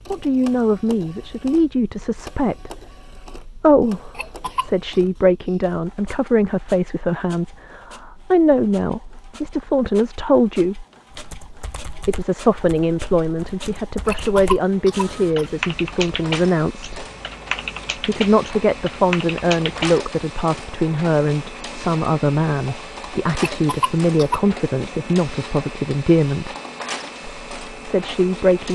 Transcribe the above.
What do you know of me that should lead you to suspect—" "Oh," said she, breaking down, and covering her face with her hands, "I know now. Mr. Thornton has told you." It was a softening employment, and she had to brush away the unbidden tears as Mrs. Thornton was announced. He could not forget the fond and earnest look that had passed between her and some other man, the attitude of familiar confidence, if not of positive endearment. Said she, breaking